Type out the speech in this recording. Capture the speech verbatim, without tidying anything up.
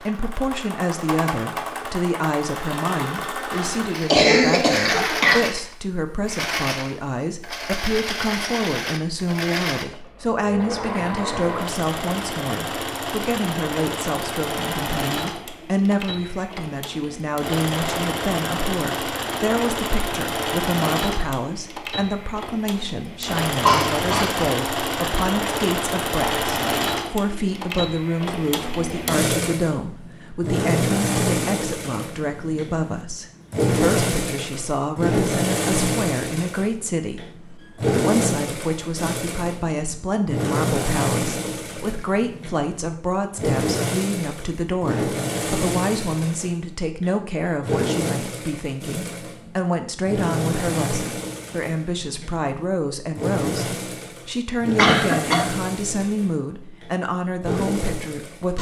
in proportion as the other, to the eyes of her mind, receded into the background, this, to her present bodily eyes, appeared to come forward and assume reality. So Agnes began to stroke herself once more, forgetting her late self-stroking companion, and never reflecting that she was now doing what she had then abhorred. There was the picture, with the marble palace, and the proclamation shining in letters of gold upon its gates of brass. Four feet above the room's roof was the arch of the dome, with the entrance to the exit lock directly above us. The first picture she saw represented a square in a great city, one side of which was occupied by a splendid marble palace, with great flights of broad steps leading up to the door. But the wise woman seemed to take no care of what she might be thinking, and went straight on with her lesson. Her ambitious pride rose and rose. She turned yet again in a condescending mood, and honored the home picture with